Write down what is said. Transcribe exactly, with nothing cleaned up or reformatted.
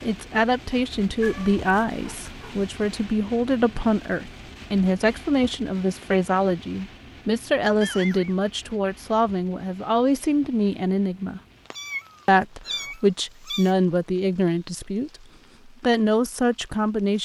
its adaptation to the eyes, which were to behold it upon Earth. In his explanation of this phraseology, Mister Ellison did much towards solving what has always seemed to me an enigma. That which none but the ignorant dispute, that no such combination